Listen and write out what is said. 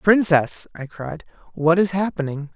"Princess," I cried, "what is happening?"